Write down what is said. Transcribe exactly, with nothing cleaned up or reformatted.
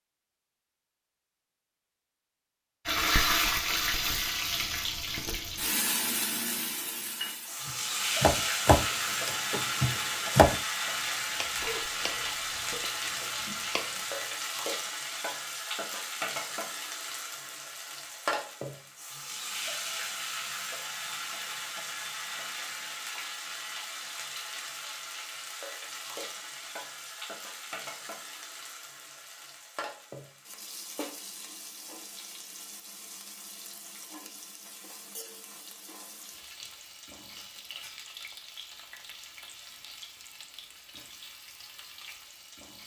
(no speech)